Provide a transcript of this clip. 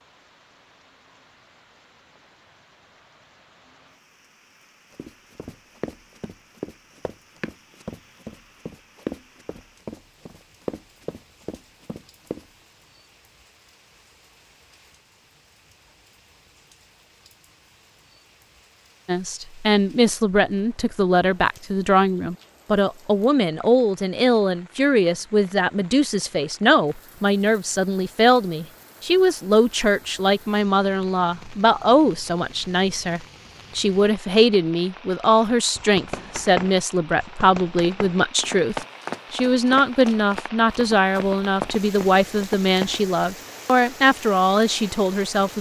And Miss Le Breton took the letter back to the drawing room. But a woman, old and ill and furious, with that Medusa's face, no, my nerves suddenly failed me. She was low church like my mother-in-law, but oh, so much nicer. She would have hated me with all her strength, said Miss Le Breton, probably with much truth. She was not good enough, not desirable enough to be the wife of the man she loved. Or, after all, as she told herself